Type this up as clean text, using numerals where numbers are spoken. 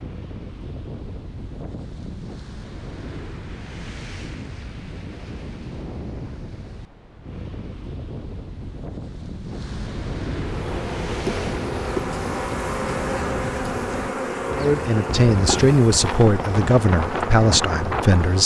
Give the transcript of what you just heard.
And obtain the strenuous support of the governor of Palestine, vendors,